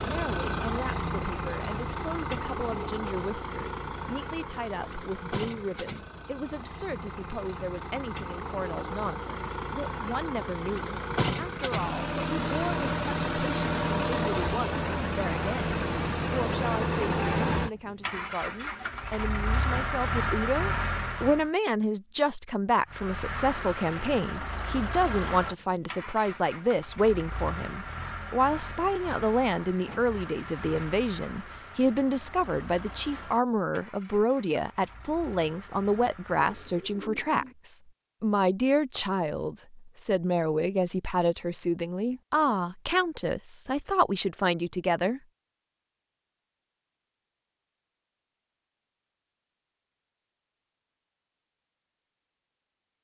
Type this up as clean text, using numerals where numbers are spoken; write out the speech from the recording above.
Mary unwrapped the paper and disclosed a couple of ginger whiskers, neatly tied up with blue ribbon. It was absurd to suppose there was anything in Coronel's nonsense, but one never knew. After all, he bore with such patience and dignity once, he could bear again. Or shall I stay here in the Countess's garden and amuse myself with Udo? When a man has just come back from a successful campaign, he doesn't want to find a surprise like this waiting for him. While spying out the land in the early days of the invasion, he had been discovered by the chief armorer of Barodia at full length on the wet grass searching for tracks. "My dear child," said Merriwig as he patted her soothingly. "Ah, Countess, I thought we should find you together."